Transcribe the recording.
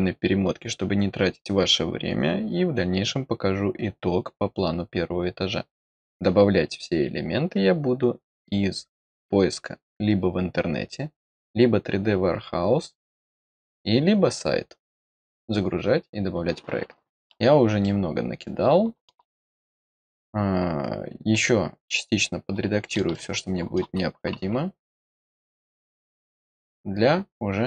перемотки, чтобы не тратить ваше время, и в дальнейшем покажу итог по плану первого этажа. Добавлять все элементы я буду из поиска либо в интернете, либо 3D Warehouse, и либо сайт. Загружать и добавлять проект. Я уже немного накидал. Еще частично подредактирую все, что мне будет необходимо для уже